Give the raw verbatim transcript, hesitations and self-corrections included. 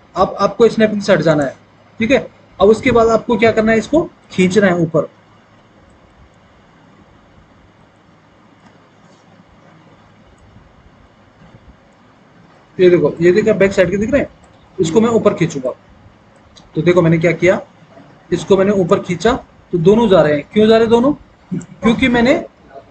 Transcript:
अब आपको स्नैपिंग से हट जाना है, ठीक है। अब उसके बाद आपको क्या करना है, इसको खींचना है ऊपर। ये देखो, ये देखो बैक साइड के दिख रहे हैं, इसको मैं ऊपर खींचूंगा। तो देखो मैंने क्या किया, इसको मैंने ऊपर खींचा तो दोनों जा रहे हैं। क्यों जा रहे हैं दोनों? क्योंकि मैंने